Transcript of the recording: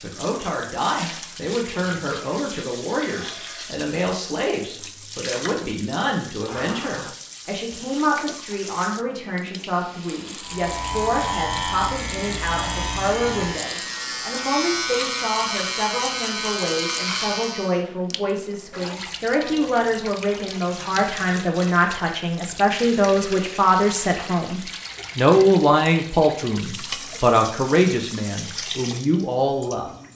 If Otar died, they would turn her over to the warriors and the male slaves, for there would be none to avenge her. As she came up the street on her return, she saw 3, yes 4 heads popping in and out of the parlor window, and the moment they saw her, several hands were waved and several joyful voices screamed. Very few letters were written in those hard times that were not touching, especially those which fathers sent home. No lying poltroon, but a courageous man whom you all love.